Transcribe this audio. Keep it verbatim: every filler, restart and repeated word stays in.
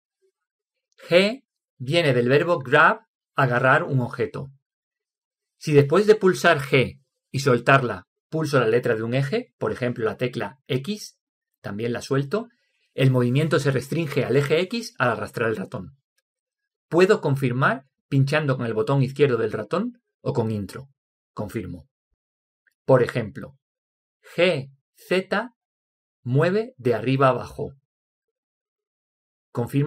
G viene del verbo grab, agarrar un objeto. Si después de pulsar G y soltarla pulso la letra de un eje, por ejemplo la tecla X, también la suelto, el movimiento se restringe al eje X al arrastrar el ratón. Puedo confirmar pinchando con el botón izquierdo del ratón o con intro. Confirmo. Por ejemplo, G Z mueve de arriba a abajo. Confirmo.